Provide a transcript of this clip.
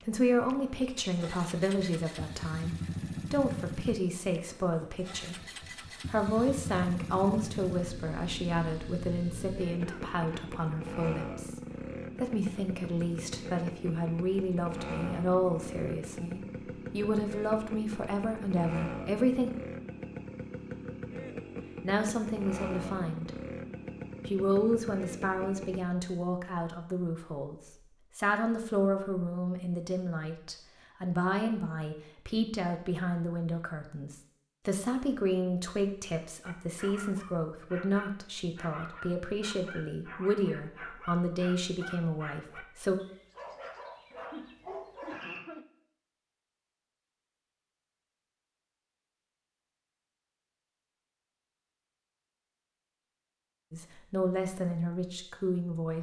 Since we are only picturing the possibilities of that time, don't for pity's sake spoil the picture. Her voice sank almost to a whisper as she added with an incipient pout upon her full lips. Let me think at least that if you had really loved me at all seriously, you would have loved me forever and ever, everything. Now something was undefined. She rose when the sparrows began to walk out of the roof holes, sat on the floor of her room in the dim light, and by peeped out behind the window curtains. The sappy green twig tips of the season's growth would not, she thought, be appreciably woodier on the day she became a wife. So no less than in her rich cooing voice.